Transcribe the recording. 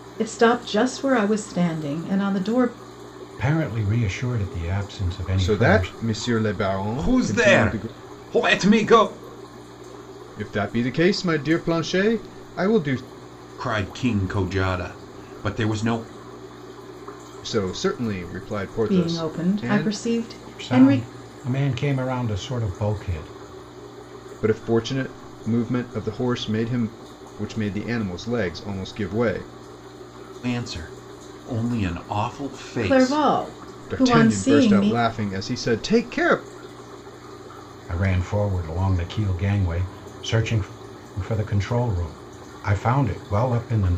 It stopped just where I was standing, and on the door... Apparently reassured at the absence of any... So that, Monsieur le Baron... Who's there? Let me go! If that be the case, my dear Planchet, I will do... cried King Kojata. But there was no... So, certainly, replied Porthos. Being opened, I perceived... A man came around a sort of bulkhead. But a fortunate movement of the horse which made the animal's legs almost give way. Answer. Only an awful face. Clerval, D'Artagnan burst out laughing as he said, "Take care!" I ran forward along the keel gangway, searching for the control room. I found it well up in the